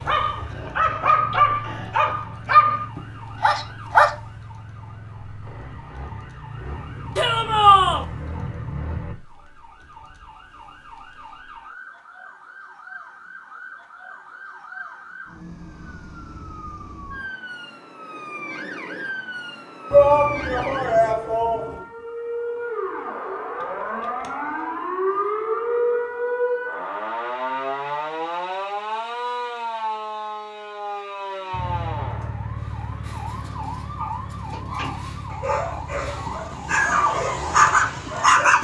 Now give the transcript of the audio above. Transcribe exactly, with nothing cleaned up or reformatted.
(no speech)